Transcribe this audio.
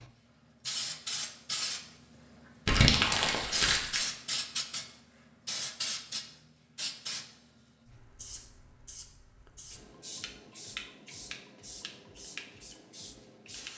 (no speech)